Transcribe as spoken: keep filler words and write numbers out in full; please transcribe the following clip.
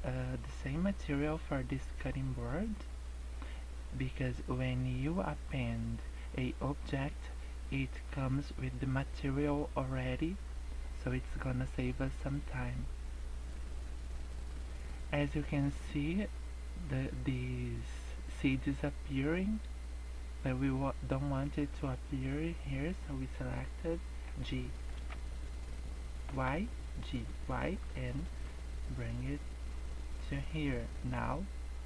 uh, the same material for this cutting board, because when you append a object, it comes with the material already, so it's gonna save us some time. As you can see, the, these seeds is appearing, but we wa don't want it to appear here, so we selected G, Y, G, Y, and bring it to here. Now